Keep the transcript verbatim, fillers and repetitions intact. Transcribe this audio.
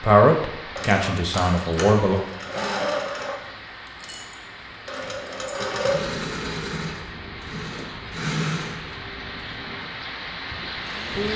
Parrot, catching the sound of a warble.